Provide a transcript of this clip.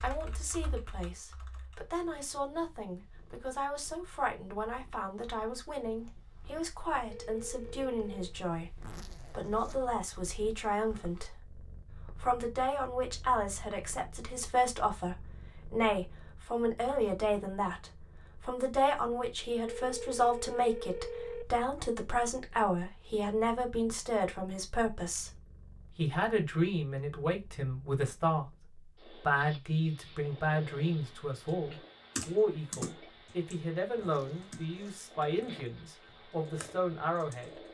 I want to see the place, but then I saw nothing because I was so frightened when I found that I was winning." He was quiet and subdued in his joy, but not the less was he triumphant. From the day on which Alice had accepted his first offer, nay, from an earlier day than that, from the day on which he had first resolved to make it, down to the present hour, he had never been stirred from his purpose. He had a dream, and it waked him with a start. Bad deeds bring bad dreams to us all. War Eagle, if he had ever known the use by Indians of the stone arrowhead,